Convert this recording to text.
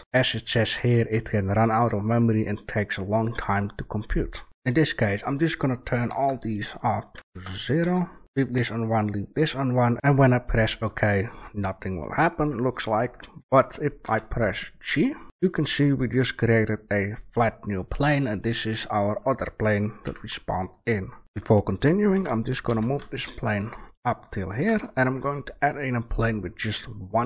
As it says here, it can run out of memory and takes a long time to compute. In this case, I'm just gonna turn all these off to 0. Leave this on 1, leave this on 1, and when I press OK, nothing will happen, looks like. But if I press G, you can see we just created a flat new plane, and this is our other plane that we spawned in. Before continuing, I'm just gonna move this plane up till here, and I'm going to add in a plane with just one